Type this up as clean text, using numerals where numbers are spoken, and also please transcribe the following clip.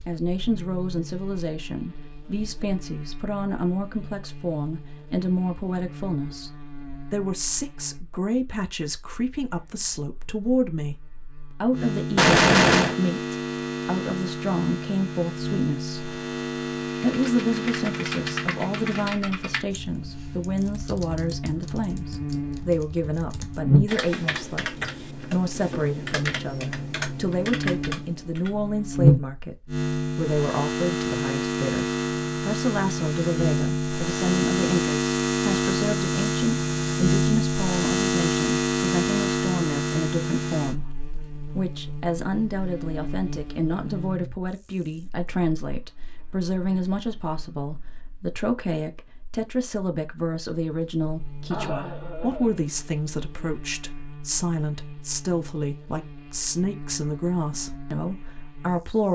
As nations rose in civilization, these fancies put on a more complex form and a more poetic fullness. There were 6 grey patches creeping up the slope toward me. Out of the evil came forth meat, out of the strong came forth sweetness. It was the visible synthesis of all the divine manifestations, the winds, the waters, and the flames. They were given up, but neither ate nor slept, nor separated from each other, till they were taken into the New Orleans slave market, where they were offered to the highest bidder. Garcilaso de la Vega, a descendant of the Incas, has preserved an ancient, indigenous poem of his nation, presenting the storm myth in a different form, which, as undoubtedly authentic and not devoid of poetic beauty, I translate, preserving as much as possible the trochaic, tetrasyllabic verse of the original Quichua. What were these things that approached, silent, stealthily, like snakes in the grass? No, our plural